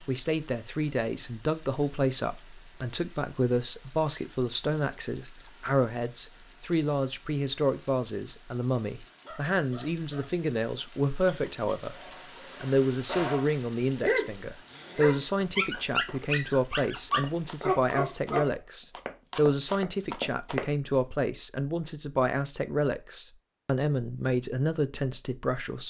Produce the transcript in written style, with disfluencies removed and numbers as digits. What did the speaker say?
We stayed there 3 days and dug the whole place up, and took back with us a basket full of stone axes, arrowheads, 3 large prehistoric vases, and the mummy. The hands, even to the fingernails, were perfect however, and there was a silver ring on the index finger. There was a scientific chap who came to our place and wanted to buy Aztec relics. Van Emmen made another tentative brush or